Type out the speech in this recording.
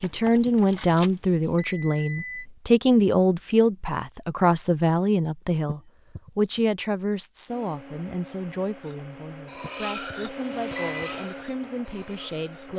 He turned and went down through the orchard lane, taking the old field path across the valley and up the hill, which he had traversed so often and so joyfully in boyhood. Grass glistened like gold, and the crimson paper shade glowed